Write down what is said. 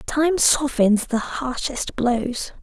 Time softens the harshest blows.